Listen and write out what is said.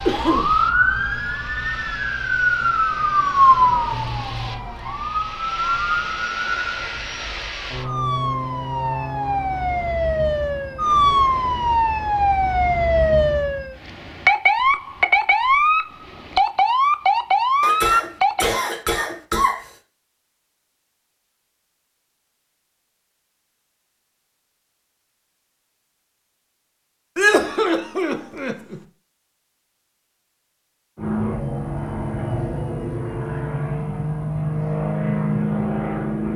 (no speech)